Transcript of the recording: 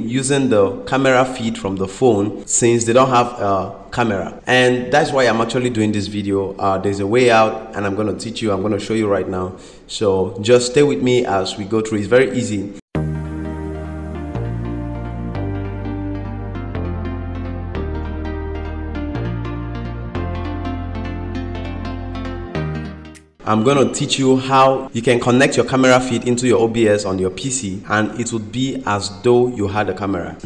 using the camera feed from the phone since they don't have a camera. And that's why I'm actually doing this video. There's a way out and I'm going to teach you. I'm going to show you right now. So just stay with me as we go through. It's very easy. I'm going to teach you how you can connect your camera feed into your OBS on your PC, and it would be as though you had a camera.